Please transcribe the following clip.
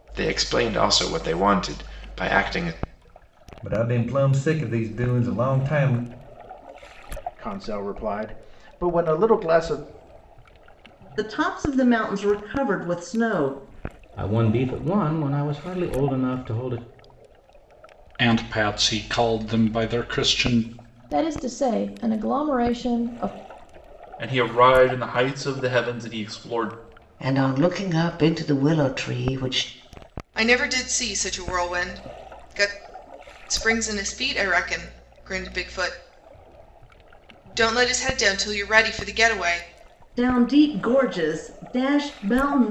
They explained also what they wanted by acting. But I've been plumb sick of these doings a long time, Conseil replied. But when a little glass of... The tops of the mountains were covered with snow. I won beef at one when I was hardly old enough to hold it. Aunt Patsy called them by their Christian... That is to say, an agglomeration of... And he arrived in the heights of the heavens and he explored. And on looking up into the willow tree, which... I never did see such a whirlwind. Got springs in his feet, I reckon, grinned Bigfoot. Don't let his head down till you're ready for the getaway. Down deep gorges, dashed mountains.